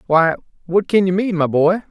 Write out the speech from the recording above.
Why, what can you mean, my boy?